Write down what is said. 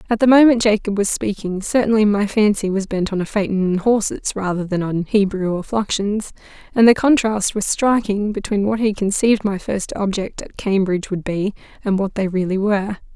At the moment Jacob was speaking, certainly my fancy was bent on a phaeton and horses rather than on Hebrew or fluxions, and the contrast was striking between what he conceived my first object at Cambridge would be and what they really were.